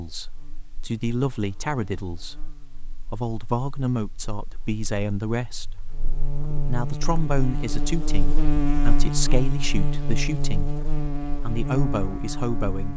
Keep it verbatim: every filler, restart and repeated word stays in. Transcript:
To the lovely taradiddles Of old Wagner, Mozart, Bizet, and the rest. Now the trombone is a tooting, out its scaly chute the shooting, and the oboe is hoboing.